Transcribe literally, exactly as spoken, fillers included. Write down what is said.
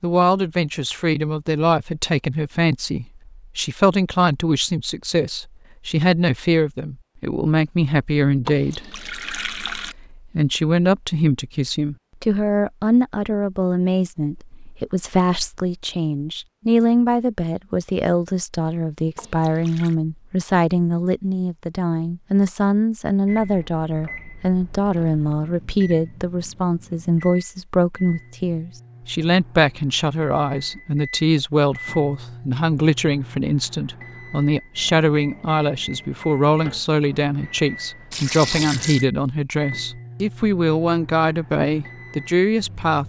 The wild, adventurous freedom of their life had taken her fancy. She felt inclined to wish them success. She had no fear of them. "It will make me happier indeed." And she went up to him to kiss him. To her unutterable amazement, it was vastly changed. Kneeling by the bed was the eldest daughter of the expiring woman, reciting the litany of the dying, and the sons and another daughter and a daughter-in-law repeated the responses in voices broken with tears. She leant back and shut her eyes, and the tears welled forth and hung glittering for an instant on the shadowing eyelashes before rolling slowly down her cheeks and dropping unheeded on her dress. If we will one guide obey, the dreariest path